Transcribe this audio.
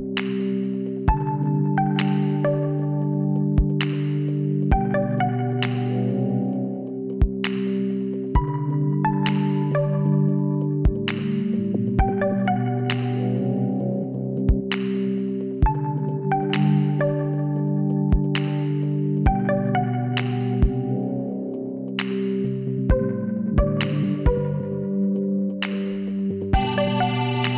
(no speech)